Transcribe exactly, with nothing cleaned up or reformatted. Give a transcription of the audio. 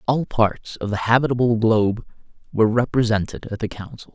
All parts of the habitable globe were represented at the council.